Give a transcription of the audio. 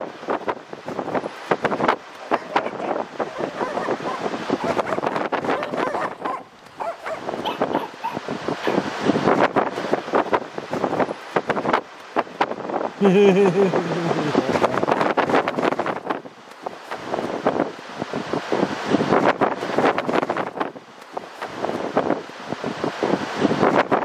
(no speech)